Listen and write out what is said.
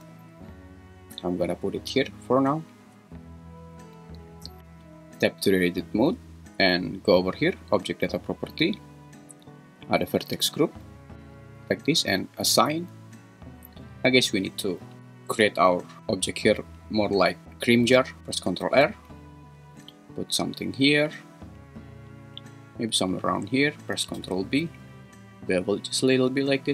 I'm gonna put it here for now. Tap to the edit mode and go over here, object data property, add a vertex group like this and assign. I guess we need to create our object here more like cream jar. Press Ctrl R, put something here, maybe somewhere around here, press Ctrl B, bevel just a little bit like this.